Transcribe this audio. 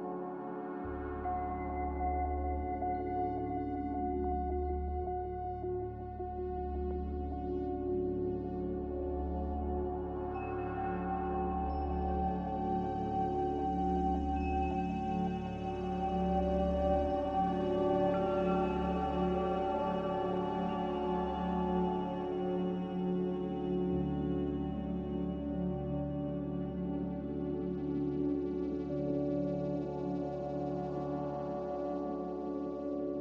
(no speech)